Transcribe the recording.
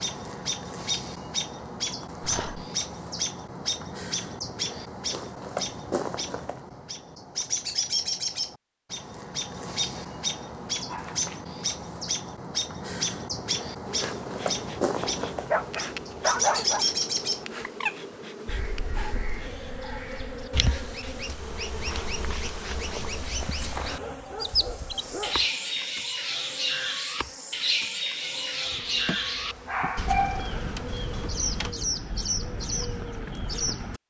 (no speech)